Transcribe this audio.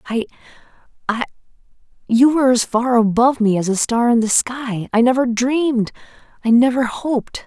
You were as far above me as a star in the sky. I never dreamed. I never hoped